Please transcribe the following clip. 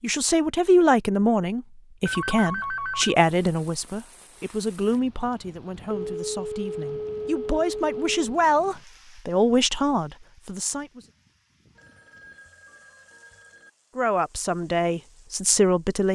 You shall say whatever you like in the morning, if you can," she added in a whisper. It was a gloomy party that went home through the soft evening. "You boys might wish as well." They all wished hard, for the sight was... "Grow up some day," said Cyril bitterly.